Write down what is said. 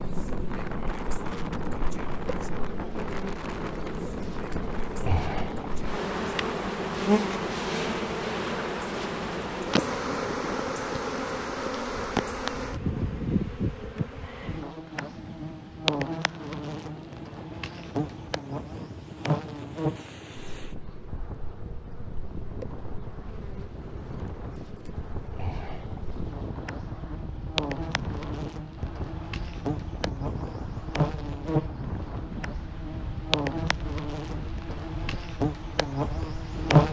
(no speech)